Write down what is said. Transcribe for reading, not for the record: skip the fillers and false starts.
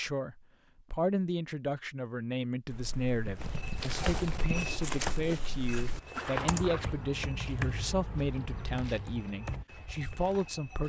Sure, pardon the introduction of her name into this narrative, has taken pains to declare to you that in the expedition she herself made into town that evening, she followed some